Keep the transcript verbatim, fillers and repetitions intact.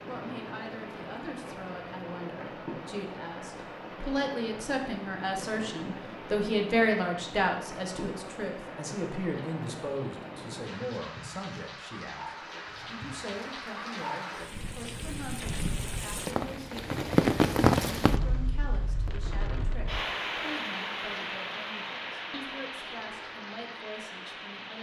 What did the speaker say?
What made either of the others throw it, I wonder? Jude asked, politely accepting her assertion, though he had very large doubts as to its truth. As he appeared indisposed to say more on the subject, she asked, did you say, Captain Ward, that close to a month after his youth, from Calix to the shabby trick,